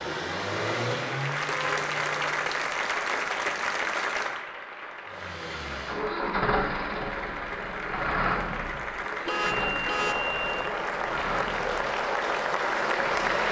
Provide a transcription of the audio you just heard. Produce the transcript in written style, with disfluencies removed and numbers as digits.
(no speech)